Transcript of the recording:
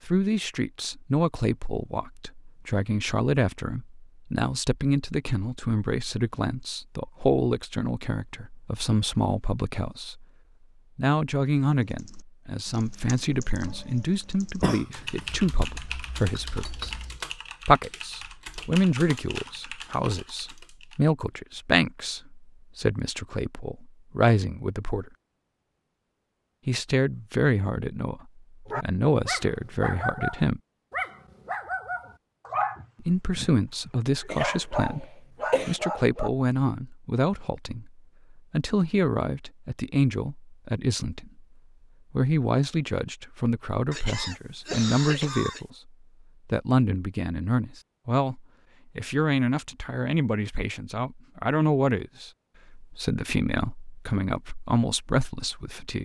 Through these streets, Noah Claypole walked, dragging Charlotte after him, now stepping into the kennel to embrace at a glance the whole external character of some small public house, now jogging on again, as some fancied appearance induced him to believe it too public for his purpose. Pockets, women's ridicules, houses, mail coaches, banks, said Mr. Claypole, rising with the porter. He stared very hard at Noah, and Noah stared very hard at him. In pursuance of this cautious plan, Mr. Claypole went on, without halting, until he arrived at the Angel at Islington, where he wisely judged from the crowd of passengers and numbers of vehicles that London began in earnest. "Well, if you ain't enough to tire anybody's patience out, I don't know what is," said the female, coming up almost breathless with fatigue.